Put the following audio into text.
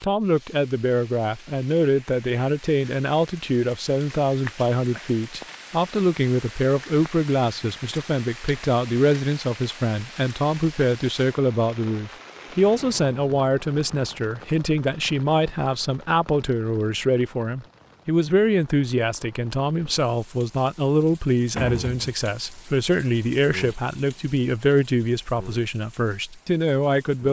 Tom looked at the barograph and noted that they had attained an altitude of 7,500 feet. After looking with a pair of opera glasses, Mr. Fenwick picked out the residence of his friend, and Tom prepared to circle about the roof. He also sent a wire to Miss Nestor, hinting that she might have some apple turnovers ready for him. He was very enthusiastic, and Tom himself was not a little pleased at his own success, for certainly the airship had looked to be a very dubious proposition at first. "To know I could build